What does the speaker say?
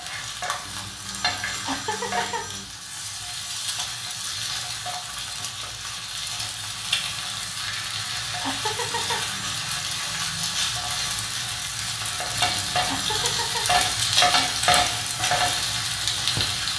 (no speech)